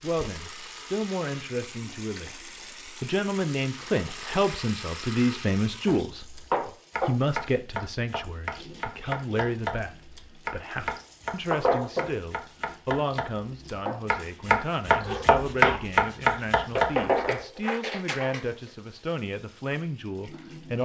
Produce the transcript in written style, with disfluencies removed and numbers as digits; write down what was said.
Well then, still more interesting to relate. A gentleman named Clint helps himself to these famous jewels. He must get to the sanctuary to become Larry the Bat. But how interesting still, along comes Don Jose Quintana and his celebrated gang of international thieves and steals from the Grand Duchess of Estonia the flaming jewel and